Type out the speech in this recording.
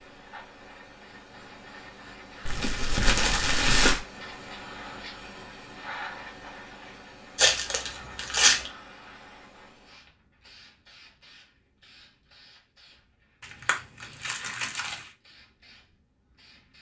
(no speech)